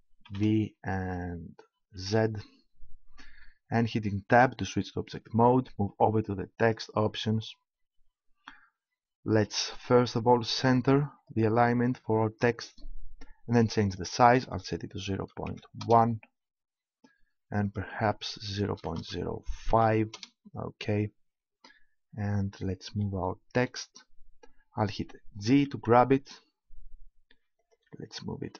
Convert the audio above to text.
V and Z, and hitting tab to switch to object mode. Move over to the text options. Let's first of all center the alignment for our text, and then change the size. I'll set it to 0.1 and perhaps 0.05. okay, and let's move our text. I'll hit G to grab it. Let's move it